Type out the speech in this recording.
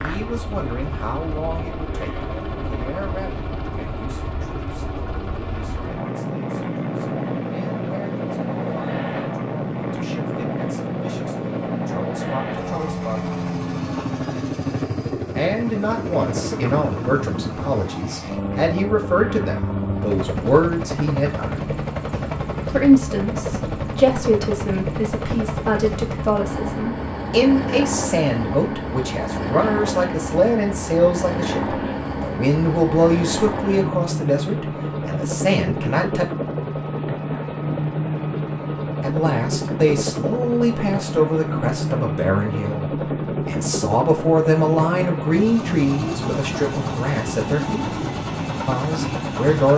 He was wondering how long it would take Pierre Rabbit to get used to troops of little Israeli slave soldiers, and where he was going to find Count Ornery to shift him expeditiously from trouble spot to trouble spot. And not once in all of Bertram's apologies had he referred to them, those words he had uttered. For instance, Jesuitism is a piece added to Catholicism. In a sandboat which has runners like a sled and sails like a ship, the wind will blow you swiftly across the desert, and the sand cannot touch. At last they slowly passed over the crest of a barren hill, and saw before them a line of green trees with a strip of grass at their feet. Where Dorothy